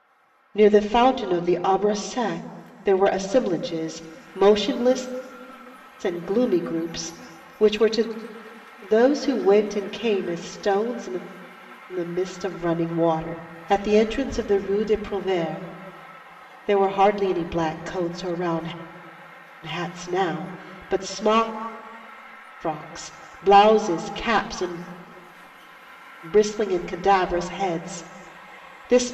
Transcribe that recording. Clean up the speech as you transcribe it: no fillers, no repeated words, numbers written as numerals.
Near the fountain of the Arbre Sec there were assemblages, motionless and gloomy groups, which were to those who went and came as stones in the midst of running water. At the entrance of the Rue des Prouvaires, there were hardly any black coats or round hats now, but smock frocks, blouses, caps, and bristling and cadaverous heads. This